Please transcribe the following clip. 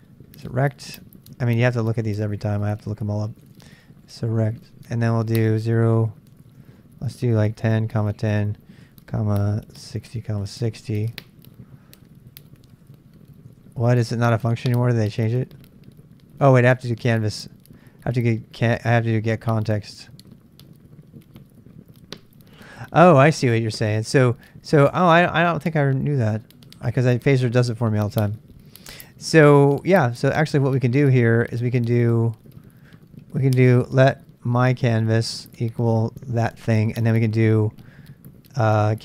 Is it rect? I mean, you have to look at these every time. I have to look them all up. So rect. And then we'll do 0. Let's do like 10, 10, 60, 60. What? Is it not a function anymore? Did they change it? Oh wait, I have to do canvas. I have to get context. Oh, I see what you're saying. So I don't think I knew that, because Phaser does it for me all the time. So yeah, so actually what we can do here is we can do let my canvas equal that thing, and then we can do